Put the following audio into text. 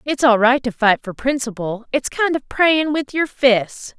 It's all right to fight for principle. It's kind of praying with your fists.